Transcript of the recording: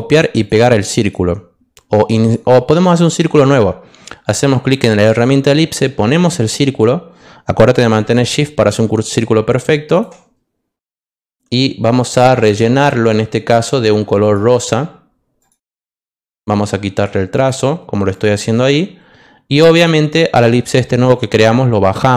copiar y pegar el círculo. O podemos hacer un círculo nuevo. Hacemos clic en la herramienta elipse, ponemos el círculo. Acuérdate de mantener Shift para hacer un círculo perfecto. Y vamos a rellenarlo, en este caso, de un color rosa. Vamos a quitarle el trazo, como lo estoy haciendo ahí. Y obviamente a la elipse este nuevo que creamos lo bajamos.